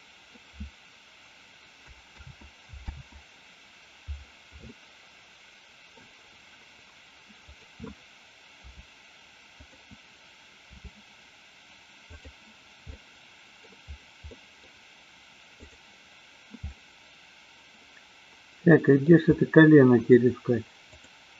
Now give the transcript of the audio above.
Так, а где же это колено теперь искать?